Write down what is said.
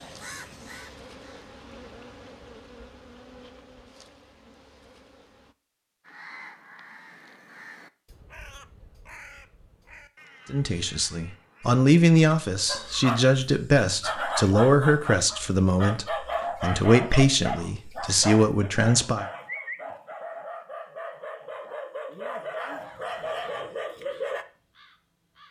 Ostentatiously. On leaving the office, she judged it best to lower her crest for the moment and to wait patiently to see what would transpire.